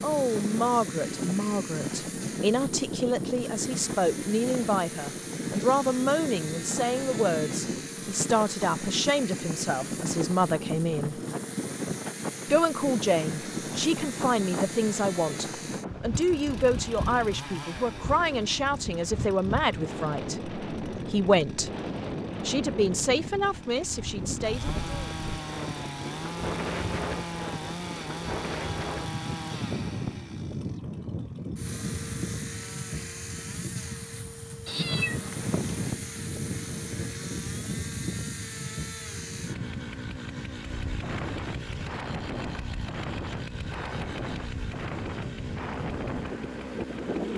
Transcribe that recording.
"Oh, Margaret, Margaret," inarticulately as he spoke, kneeling by her, and rather moaning than saying the words, he started up, ashamed of himself, as his mother came in. "Go and call Jane. She can find me the things I want. And do you go to your Irish people, who are crying and shouting as if they were mad with fright." He went. She'd have been safe enough, miss, if she'd stayed in the